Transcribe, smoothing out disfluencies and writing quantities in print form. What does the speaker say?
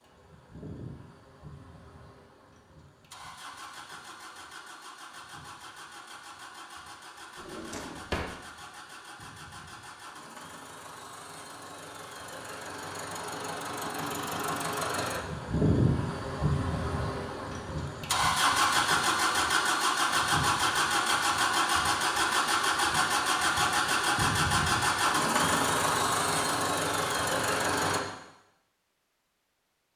(no speech)